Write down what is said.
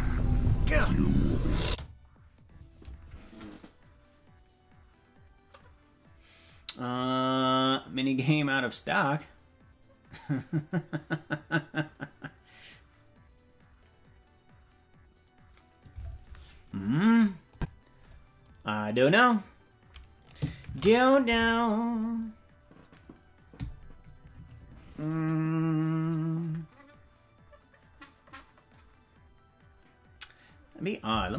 Minigame out of stock. I don't know. Don't know. That'd be odd.